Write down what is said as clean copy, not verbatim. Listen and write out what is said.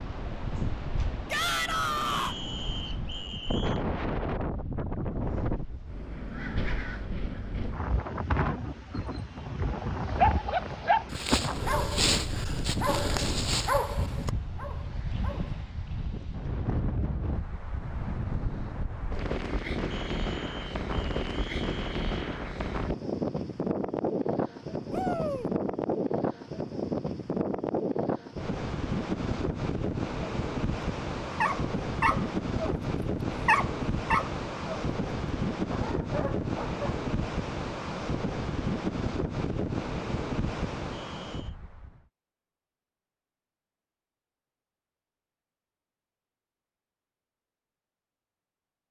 (no speech)